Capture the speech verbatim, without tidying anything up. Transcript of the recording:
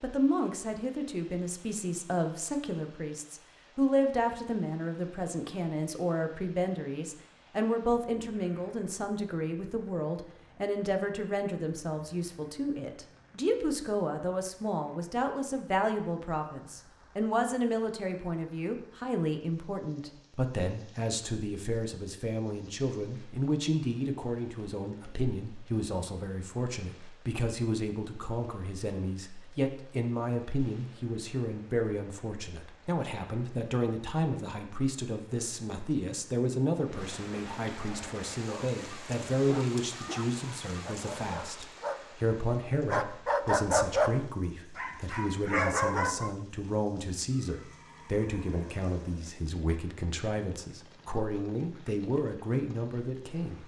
But the monks had hitherto been a species of secular priests, who lived after the manner of the present canons or prebendaries, and were both intermingled in some degree with the world, and endeavored to render themselves useful to it. Guipúzcoa, though a small, was doubtless a valuable province, and was, in a military point of view, highly important. But then, as to the affairs of his family and children, in which indeed, according to his own opinion, he was also very fortunate, because he was able to conquer his enemies, yet, in my opinion, he was herein very unfortunate. Now it happened that during the time of the high priesthood of this Matthias, there was another person made high priest for a single day, that very day which the Jews observed as a fast. Hereupon Herod was in such great grief that he was ready to send his son to Rome to Caesar, there to give an account of these his wicked contrivances. Accordingly, they were a great number that came,